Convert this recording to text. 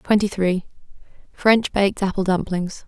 23. French baked apple dumplings.